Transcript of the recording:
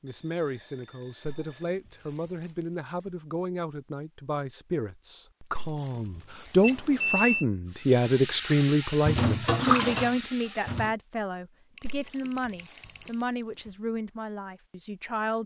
Miss Mary Sinico said that of late her mother had been in the habit of going out at night to buy spirits. "Calm, don't be frightened," he added extremely politely. "She will be going to meet that bad fellow to give him the money which has ruined my life. You child,